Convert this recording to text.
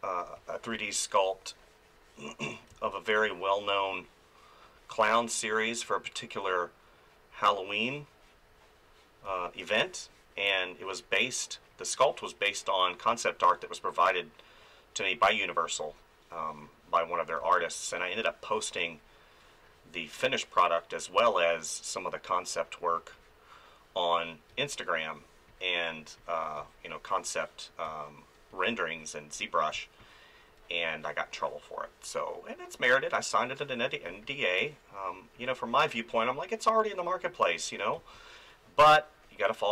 a 3D sculpt of a very well-known clown series for a particular Halloween event, and the sculpt was based on concept art that was provided to me by Universal, by one of their artists, and I ended up posting the finished product as well as some of the concept work on Instagram and concept renderings and ZBrush, and I got in trouble for it. So, and it's merited. I signed it at an NDA. From my viewpoint, I'm like, it's already in the marketplace, but you got to follow